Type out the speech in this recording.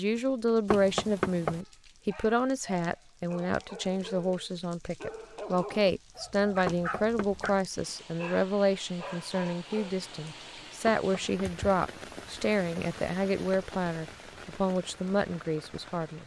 usual deliberation of movement, he put on his hat and went out to change the horses on picket, while Kate, stunned by the incredible crisis and the revelation concerning Hugh Diston, sat where she had dropped, staring at the agate ware platter upon which the mutton grease was hardening.